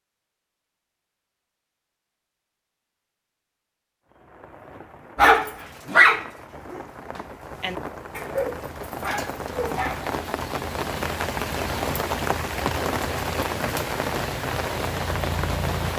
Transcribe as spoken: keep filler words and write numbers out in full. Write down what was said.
And